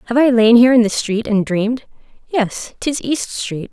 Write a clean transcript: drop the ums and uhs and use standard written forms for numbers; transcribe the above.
Have I lain here in the street and dreamed? Yes, 'tis East Street.